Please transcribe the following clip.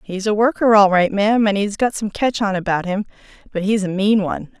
He's a worker all right, ma'am, and he's got some catch on about him, but he's a mean one.